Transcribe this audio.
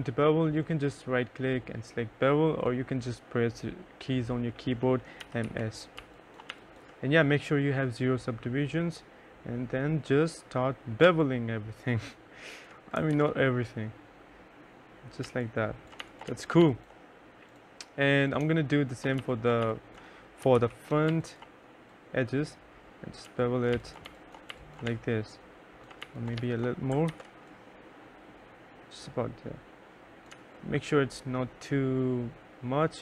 To bevel, you can just right click and select bevel, or you can just press keys on your keyboard, MS. And yeah, make sure you have 0 subdivisions, and then just start beveling everything. I mean, not everything, just like that. That's cool. And I'm gonna do the same for the front edges, and just bevel it like this, or maybe a little more, just about there. Make sure it's not too much,